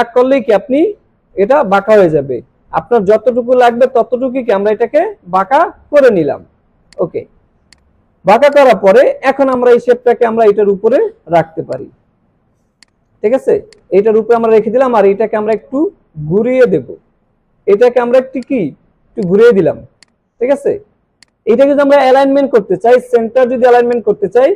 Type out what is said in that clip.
ভাগ করলেই কি আপনি এটা বাঁকা হয়ে যাবে। আপনার যতটুকু লাগবে ততটুকু কি আমরা এটাকে বাঁকা করে নিলাম। ওকে, বাঁকা করার পরে এখন আমরা এই শেপটাকে আমরা এটার উপরে রাখতে পারি। ঠিক আছে, এটার উপরে আমরা রেখে দিলাম আর এটাকে আমরা একটু ঘুরিয়ে দেব। এটাকে আমরা একটু ঘুরিয়ে দিলাম। ঠিক আছে, এটা যদি আমরা অ্যালাইনমেন্ট করতে চাই, সেন্টার যদি অ্যালাইনমেন্ট করতে চাই